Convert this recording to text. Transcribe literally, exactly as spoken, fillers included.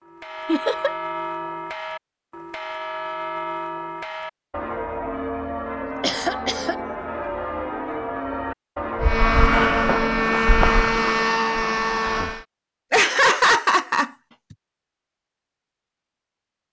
(no speech)